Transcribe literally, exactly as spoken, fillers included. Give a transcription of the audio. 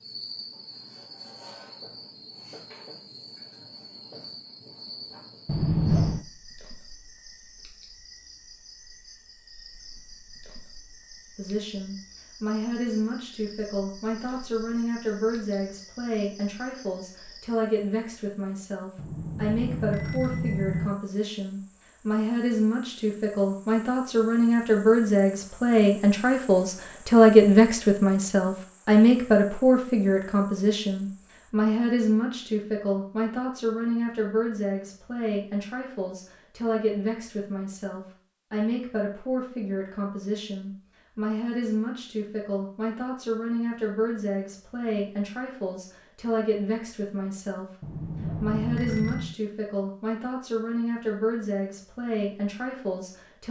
Position. My head is much too fickle. My thoughts are running after birds' eggs, play, and trifles, till I get vexed with myself. I make but a poor figure at composition. My head is much too fickle. My thoughts are running after birds' eggs, play, and trifles, till I get vexed with myself. I make but a poor figure at composition. My head is much too fickle. My thoughts are running after birds' eggs, play, and trifles, till I get vexed with myself. I make but a poor figure at composition. My head is much too fickle. My thoughts are running after birds' eggs, play, and trifles, till I get vexed with myself. My head is much too fickle. My thoughts are running after birds' eggs, play, and trifles, till